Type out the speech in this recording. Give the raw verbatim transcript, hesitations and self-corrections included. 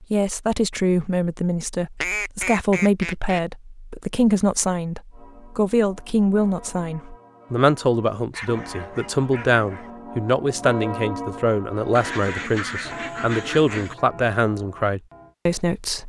Yes, that is true, murmured the minister. The scaffold may be prepared, but the king has not signed. Gorville, the king will not sign. The man told about Humpty Dumpty, that tumbled down, who notwithstanding came to the throne and at last married the princess, and the children clapped their hands and cried. Those notes.